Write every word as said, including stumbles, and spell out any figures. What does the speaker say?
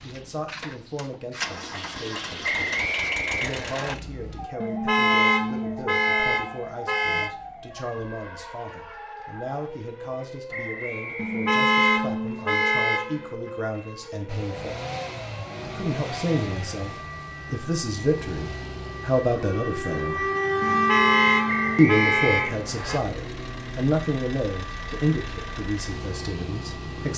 He had sought to inform against us in stage coach. He had volunteered to carry Eppington's little bill for twenty-four ice creams to Charlie Martin's father, and now he had caused us to be arraigned before Justice Clapham on a charge equally groundless and painful. I couldn't help saying to myself, if this is victory, how about that other fellow? Even the fourth had subsided, and nothing remained to indicate the recent festivities,